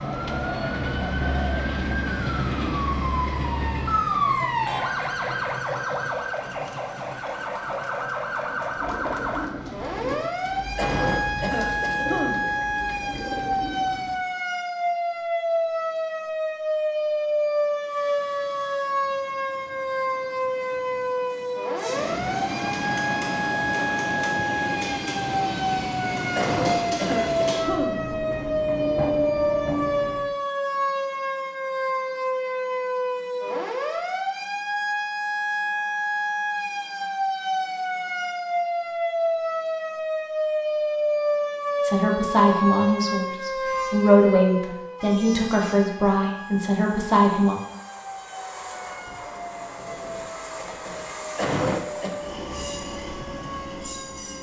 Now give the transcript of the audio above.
Set her beside him on his horse, and rode away with her. Then he took her for his bride, and set her beside him on.